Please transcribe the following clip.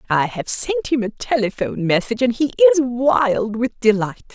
I have sent him a telephone message, and he is wild with delight.